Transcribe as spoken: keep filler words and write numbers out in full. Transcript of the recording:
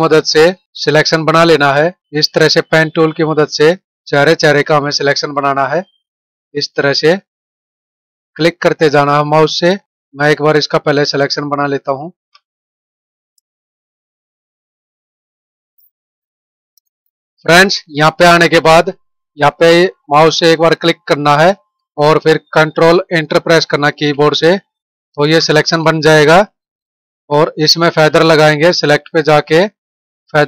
मदद से सिलेक्शन बना लेना है। इस तरह से पेन टूल की मदद से चेहरे चेहरे का हमें सिलेक्शन बनाना है। इस तरह से क्लिक करते जाना है माउस से। मैं एक बार इसका पहले सिलेक्शन बना लेता हूं। फ्रेंड्स, यहाँ पे आने के बाद यहाँ पे माउस से एक बार क्लिक करना है और फिर कंट्रोल एंटर प्रेस करना कीबोर्ड से, तो ये सिलेक्शन बन जाएगा। और इसमें फेदर लगाएंगे, सिलेक्ट पे जाके